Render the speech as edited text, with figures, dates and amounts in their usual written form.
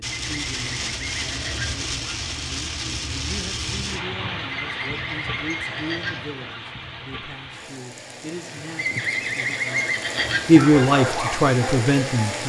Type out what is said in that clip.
Give your life to try to prevent them.